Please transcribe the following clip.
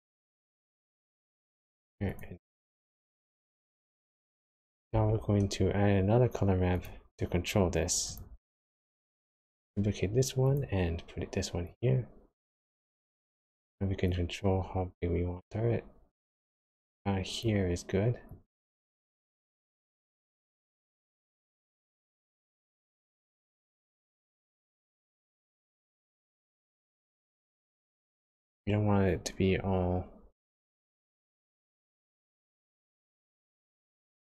Okay. Now we're going to add another color map to control this. Duplicate this one and put it this one here. And we can control how big we want it. Here is good. You don't want it to be all